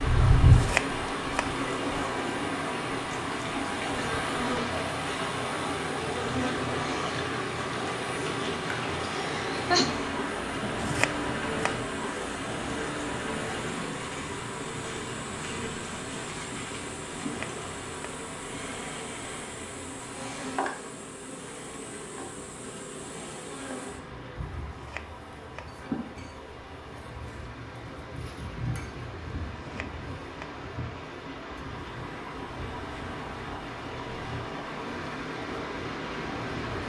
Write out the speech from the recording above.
(no speech)